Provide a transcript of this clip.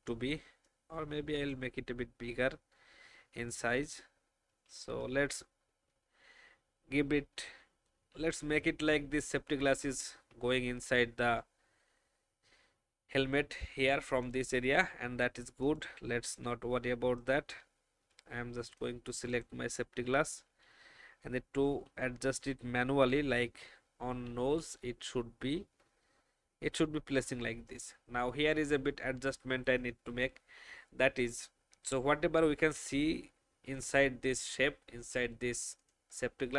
to be, or maybe I'll make it a bit bigger in size. So let's make it like this safety glass is going inside the helmet here from this area, and that is good. Let's not worry about that. I am just going to select my safety glass, and then to adjust it manually, like on nose, it should be placing like this. Now here is a bit adjustment I need to make, that is, so whatever we can see inside this shape, inside this safety glass,